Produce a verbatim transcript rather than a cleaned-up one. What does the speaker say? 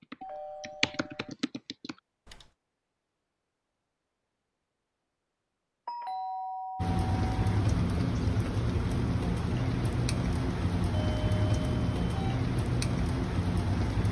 (no speech)